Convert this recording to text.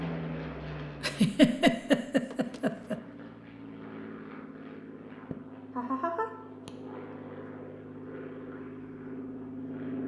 (no speech)